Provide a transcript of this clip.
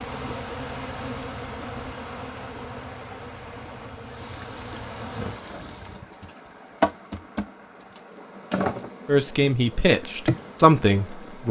First game he pitched. Something